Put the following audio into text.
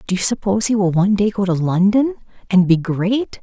Do you suppose he will one day go to London and be great?